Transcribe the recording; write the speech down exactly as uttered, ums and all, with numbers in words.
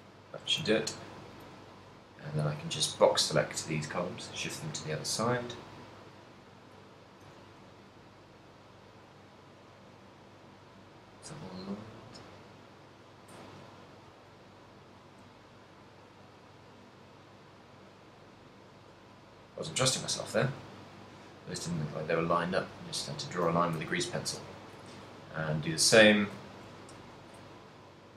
That should do it. And then I can just box select these columns, shift them to the other side. Is that all aligned? I wasn't trusting myself there. Those didn't look like they were lined up. I just had to draw a line with a grease pencil. And do the same